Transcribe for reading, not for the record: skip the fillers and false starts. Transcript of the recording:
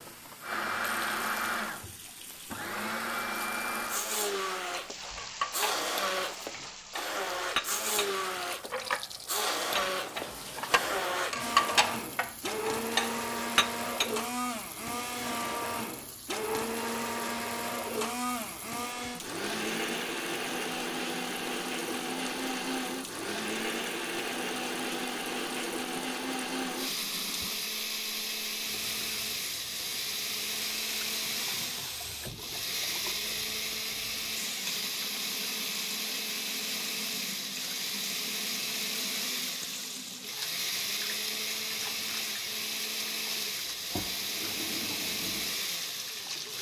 (no speech)